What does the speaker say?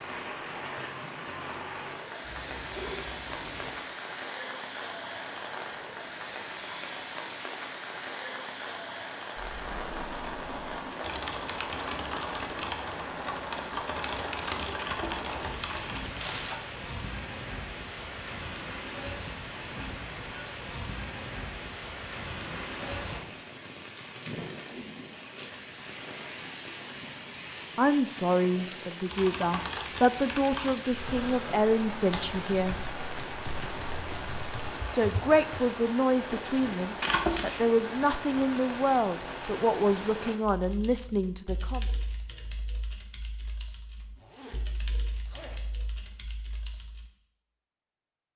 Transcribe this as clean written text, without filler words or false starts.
I'm sorry, said the Judah, that the daughter of this king of Erin sent you here. So great was the noise between them, that there was nothing in the world but what was looking on and listening to the commerce.